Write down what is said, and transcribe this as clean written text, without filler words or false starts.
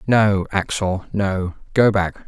No, Axel, no. Go back.